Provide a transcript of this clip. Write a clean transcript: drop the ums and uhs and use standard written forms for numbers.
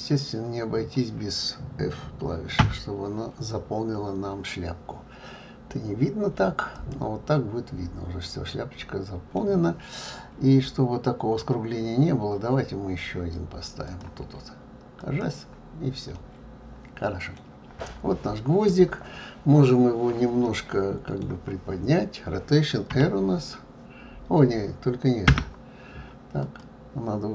Естественно, не обойтись без F клавиши, чтобы она заполнила нам шляпку. Это не видно так, но вот так будет видно. Уже все, шляпочка заполнена. И чтобы такого скругления не было, давайте мы еще один поставим. Тут вот. Жест, и все. Хорошо. Вот наш гвоздик. Можем его немножко как бы приподнять. Rotation R у нас. О, нет, только нет. Так, надо